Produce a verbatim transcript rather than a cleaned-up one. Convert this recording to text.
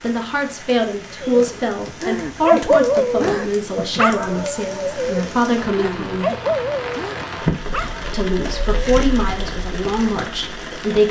Then the hearts failed and the tools fell, and far towards the foe the moon saw a shadow on the sands, and her father coming home to Luz, for forty miles was a long march, and they